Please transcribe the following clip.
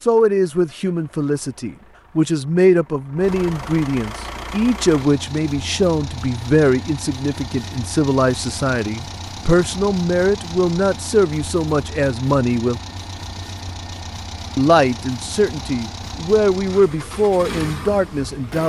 So it is with human felicity, which is made up of many ingredients, each of which may be shown to be very insignificant in civilized society. Personal merit will not serve you so much as money will. Light and certainty, where we were before in darkness and doubt.